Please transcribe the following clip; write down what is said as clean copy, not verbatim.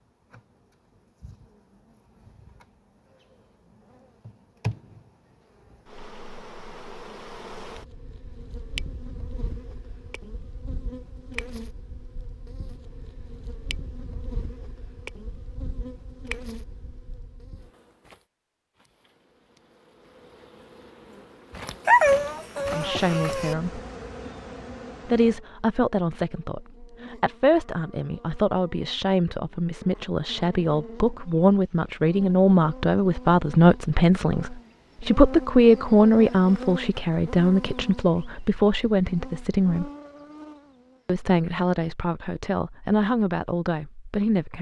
Shameless Karen. That is, I felt that on second thought. At first, Aunt Emmy, I thought I would be ashamed to offer Miss Mitchell a shabby old book, worn with much reading and all marked over with Father's notes and pencillings. She put the queer, cornery armful she carried down on the kitchen floor before she went into the sitting room. I was staying at Halliday's private hotel, and I hung about all day, but he never came.